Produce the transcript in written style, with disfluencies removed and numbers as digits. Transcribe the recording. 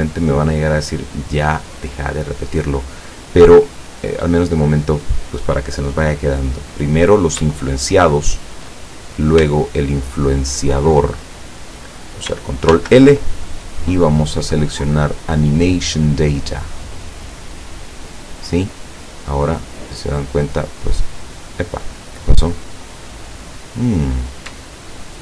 me van a llegar a decir, ya deja de repetirlo, pero al menos de momento, pues para que se nos vaya quedando. Primero los influenciados, luego el influenciador. Vamos a dar control L y vamos a seleccionar Animation Data. ¿Sí? Ahora, si se dan cuenta, pues, epa, ¿qué pasó?